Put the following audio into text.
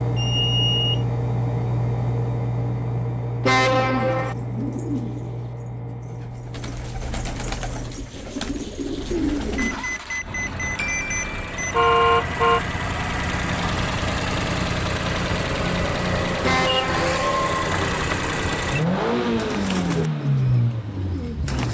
(no speech)